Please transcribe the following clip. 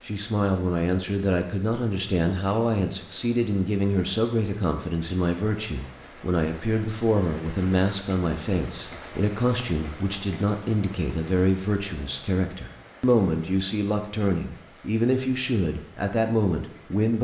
She smiled when I answered that I could not understand how I had succeeded in giving her so great a confidence in my virtue when I appeared before her with a mask on my face, in a costume which did not indicate a very virtuous character. The moment you see luck turning, even if you should, at that moment, win